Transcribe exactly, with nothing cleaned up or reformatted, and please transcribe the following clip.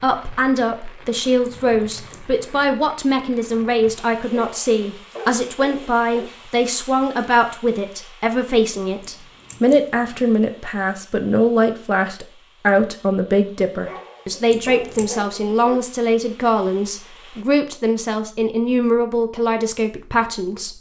Up and up the shields rose, but by what mechanism raised I could not see. As it went by, they swung about with it, ever facing it. Minute after minute passed, but no light flashed out on the Big Dipper. They draped themselves in long stellated garlands, grouped themselves in innumerable kaleidoscopic patterns.